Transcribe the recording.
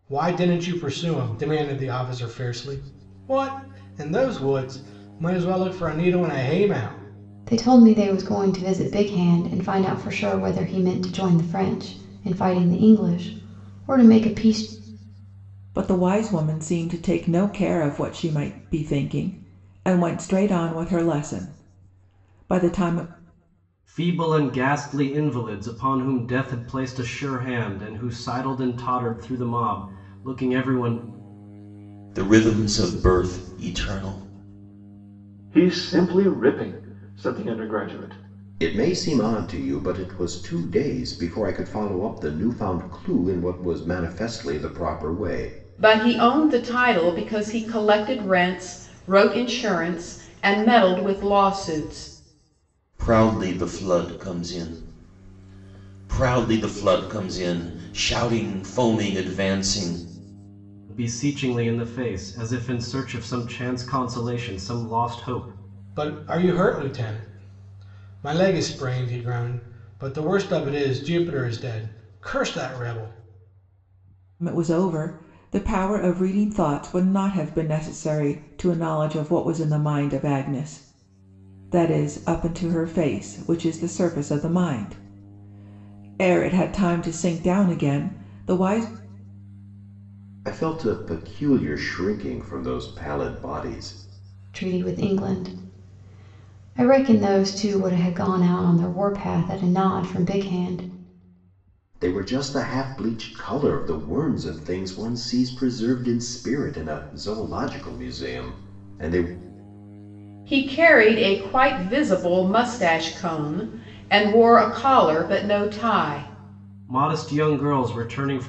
"Why didn't you pursue him?" demanded the officer fiercely. "What? In those woods? Might as well look for a needle in a haymow." "They told me they was going to visit Big Hand and find out for sure whether he meant to join the French in fighting the English, or to make a peace." But the wise woman seemed to take no care of what she might be thinking, and went straight on with her lesson. By the time feeble and ghastly invalids upon whom death had placed a sure hand, and who sidled and tottered through the mob, looking everyone. The rhythms of birth eternal. "He's simply ripping," said the undergraduate. "It may seem odd to you, but it was 2 days before I could follow up the newfound clue in what was manifestly the proper way." But he owned the title because he collected rents, wrote insurance, and meddled with lawsuits. Proudly the flood comes in. Proudly the flood comes in, shouting, foaming, advancing. Beseechingly in the face, as if in search of some chance consolation, some lost hope. "But are you hurt, Lieutenant?" "My leg is sprained," he groaned. "But the worst of it is, Jupiter is dead. Curse that rebel!" It was over. The power of reading thoughts would not have been necessary to a knowledge of what was in the mind of Agnes. That is, up into her face, which is the surface of the mind. Ere it had time to sink down again, the wise... I felt a peculiar shrinking from those pallid bodies. Treaty with England. I reckon those two would have gone out on their warpath at a nod from Big Hand. They were just the half-bleached color of the worms and things one sees preserved in spirit in a zoological museum, and they... He carried a quite visible mustache cone, and wore a collar but no tie. Modest young girls returning